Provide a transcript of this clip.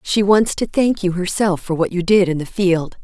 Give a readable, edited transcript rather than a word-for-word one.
She wants to thank you herself for what you did in the field.